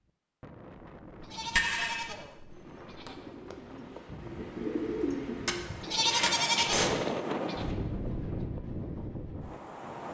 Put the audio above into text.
(no speech)